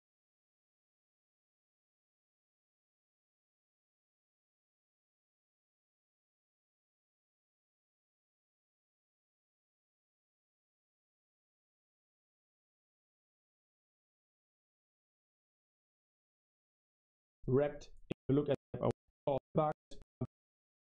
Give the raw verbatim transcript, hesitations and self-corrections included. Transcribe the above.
Wrapped, if you look at our bucket,